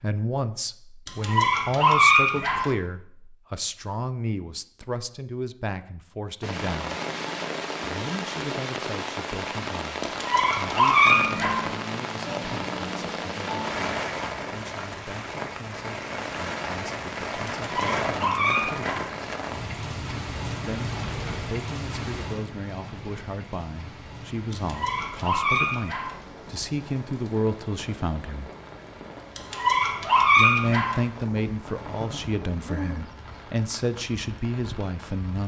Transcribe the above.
and once, when he almost struggled clear, a strong knee was thrust into his back and forced him down. The moment she was out of sight, she broke him arm, and we found the fact that it was the consequence of having been caught when she went back to the castle and asked if the princess wanted to learn any petticoats. Then, taking a sprig of rosemary off a bush hard by, she resolved, cost what it might, to seek him through the world till she found him. The young man thanked the maiden for all she had done for him, and said she should be his wife and none